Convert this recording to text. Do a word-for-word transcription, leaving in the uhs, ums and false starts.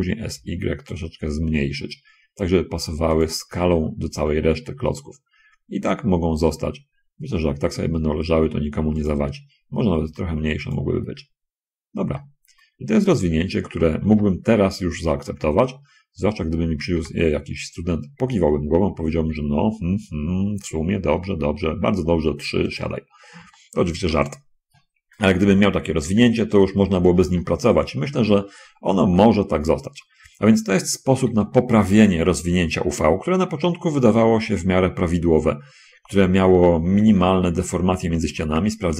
później S Y troszeczkę zmniejszyć, tak żeby pasowały skalą do całej reszty klocków. I tak mogą zostać. Myślę, że jak tak sobie będą leżały, to nikomu nie zawadzi. Może nawet trochę mniejsze mogłyby być. Dobra. I to jest rozwinięcie, które mógłbym teraz już zaakceptować, zwłaszcza gdyby mi przyniósł je jakiś student, pokiwałbym głową, powiedział mi, że no, hmm, hmm, w sumie dobrze, dobrze, bardzo dobrze, trzy, siadaj. To oczywiście żart. Ale gdybym miał takie rozwinięcie, to już można byłoby z nim pracować. Myślę, że ono może tak zostać. A więc to jest sposób na poprawienie rozwinięcia U V, które na początku wydawało się w miarę prawidłowe, które miało minimalne deformacje między ścianami. Sprawdzałem